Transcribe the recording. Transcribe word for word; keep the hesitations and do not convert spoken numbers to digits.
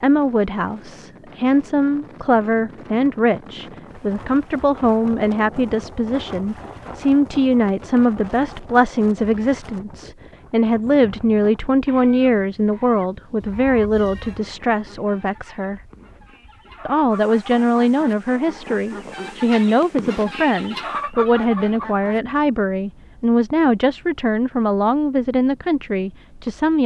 Emma Woodhouse, handsome, clever, and rich, with a comfortable home and happy disposition, seemed to unite some of the best blessings of existence, and had lived nearly twenty-one years in the world with very little to distress or vex her. All that was generally known of her history. She had no visible friend, but what had been acquired at Highbury, and was now just returned from a long visit in the country to some